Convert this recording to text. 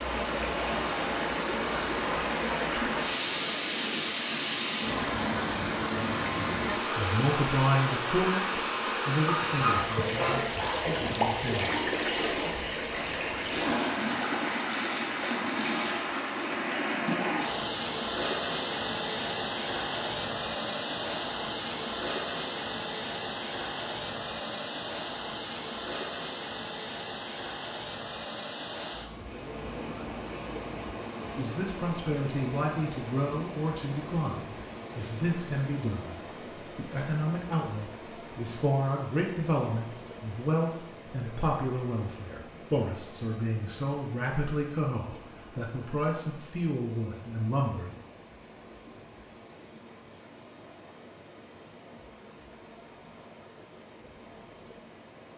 Multiplying the coolness of the extinguisher. Is this prosperity likely to grow or to decline? If this can be done, the economic outlook is for a great development of wealth and popular welfare. Forests are being so rapidly cut off that the price of fuel wood and lumber